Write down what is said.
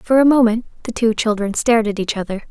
For a moment, the two children stared at each other.